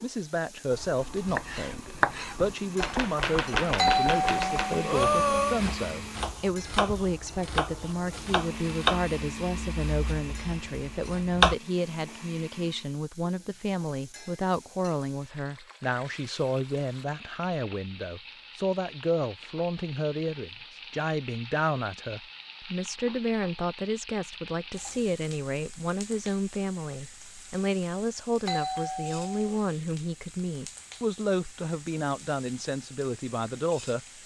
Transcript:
Mrs. Batch herself did not faint, but she was too much overwhelmed to notice that her daughter had done so. It was probably expected that the Marquis would be regarded as less of an ogre in the country if it were known that he had had communication with one of the family without quarrelling with her. Now she saw again that higher window, saw that girl flaunting her earrings, jibing down at her. Mr. de Baron thought that his guest would like to see at any rate one of his own family, and Lady Alice Holdenough was the only one whom he could meet. He was loath to have been outdone in sensibility by the daughter,